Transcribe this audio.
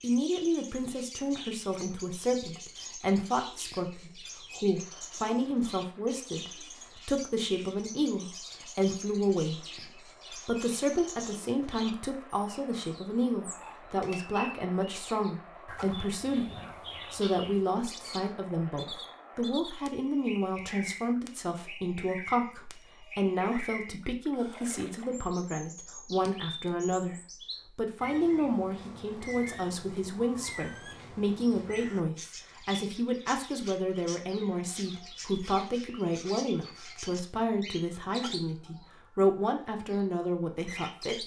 Immediately the princess turned herself into a serpent and fought the scorpion, who, finding himself worsted, took the shape of an eagle and flew away. But the serpent at the same time took also the shape of an eagle that was black and much stronger, and pursued him, so that we lost sight of them both. The wolf had in the meanwhile transformed itself into a cock, and now fell to picking up the seeds of the pomegranate, one after another. But finding no more, he came towards us with his wings spread, making a great noise, as if he would ask us whether there were any more seed who thought they could write well enough to aspire to this high dignity, wrote one after another what they thought fit.